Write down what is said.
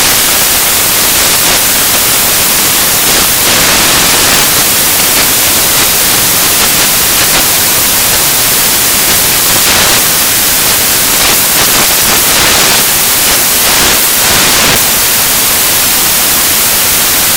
(no speech)